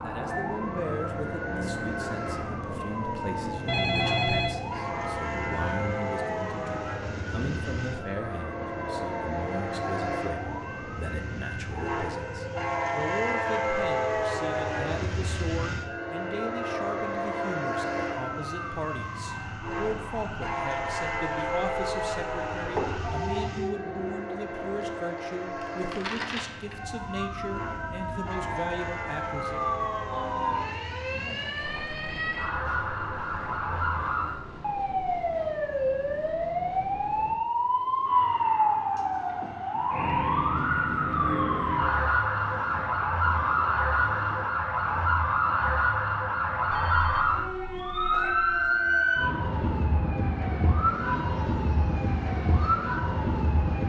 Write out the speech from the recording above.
that as the wind bears with it the sweet scents of the perfumed places in which it passes, so the wine he was going to drink, coming from her fair hand, received a more exquisite flavor than it naturally possessed. The Lord Pen proceeded that of the sword, and daily sharpened the humors of the opposite parties. Lord Falkland had accepted the office of secretary, a man who adorned the purest virtue with the richest gifts of nature and the most valuable acquisite.